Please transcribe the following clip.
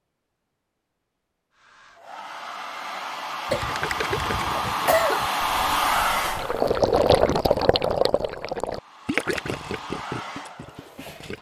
(no speech)